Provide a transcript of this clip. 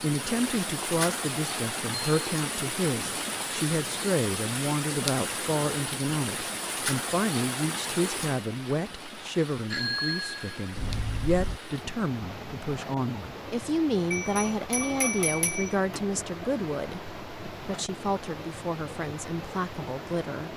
In attempting to cross the distance from her camp to his, she had strayed and wandered about far into the night, and finally reached his cabin wet, shivering, and grief-stricken, yet determined to push onward. If you mean that I had any idea with regard to Mr. Goodwood... But she faltered before her friend's implacable glitter.